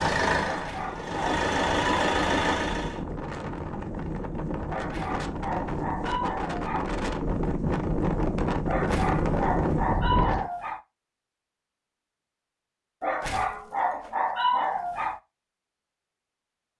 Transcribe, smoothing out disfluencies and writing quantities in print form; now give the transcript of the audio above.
(no speech)